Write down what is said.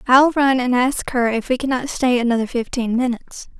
I'll run and ask her if we cannot stay another 15 minutes.